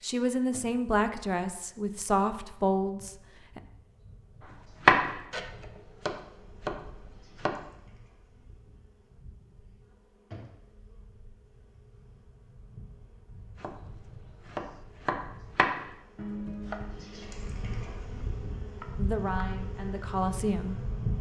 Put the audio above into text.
She was in the same black dress with soft folds. The Rhine and the Colosseum.